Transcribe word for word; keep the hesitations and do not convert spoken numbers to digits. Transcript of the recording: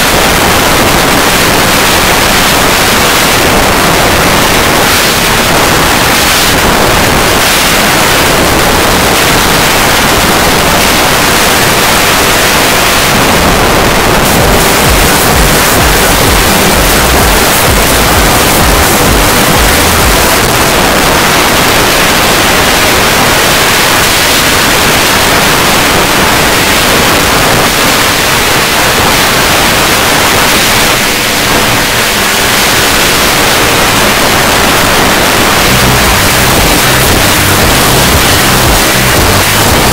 (no speech)